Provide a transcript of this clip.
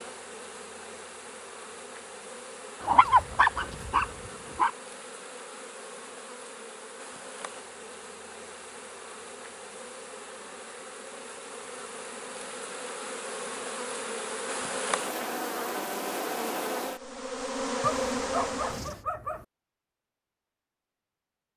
(no speech)